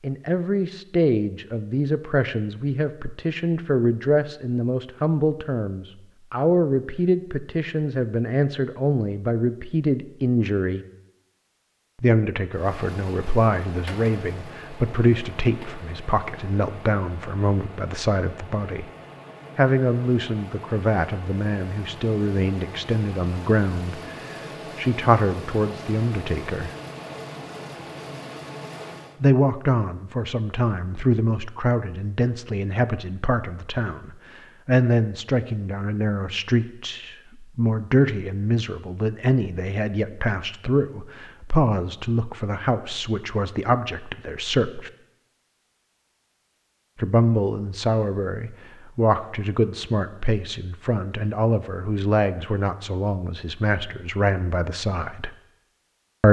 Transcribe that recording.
In every stage of these oppressions we have petitioned for redress in the most humble terms. Our repeated petitions have been answered only by repeated injury." The undertaker offered no reply to this raving, but produced a tape from his pocket and knelt down for a moment by the side of the body. Having unloosened the cravat of the man who still remained extended on the ground, she tottered towards the undertaker. They walked on for some time through the most crowded and densely inhabited part of the town, and then, striking down a narrow street, more dirty and miserable than any they had yet passed through, paused to look for the house which was the object of their search. Mr. Bumble and Sowerberry walked at a good smart pace in front, and Oliver, whose legs were not so long as his master's, ran by the side.